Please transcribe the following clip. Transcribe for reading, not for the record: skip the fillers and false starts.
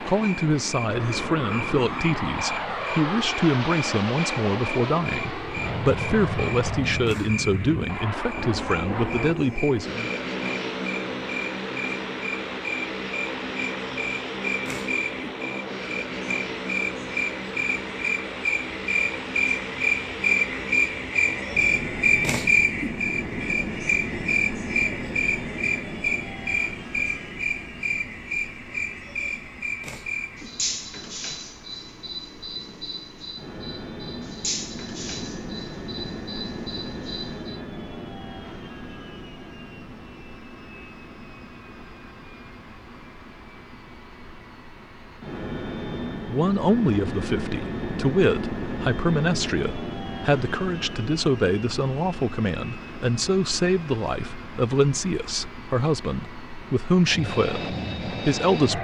Calling to his side his friend Philoctetes, he wished to embrace him once more before dying, but fearful lest he should, in so doing, infect his friend with the deadly poison. One only of the 50, to wit, Hypermnestra, had the courage to disobey this unlawful command, and so saved the life of Lynceus, her husband, with whom she fled. His eldest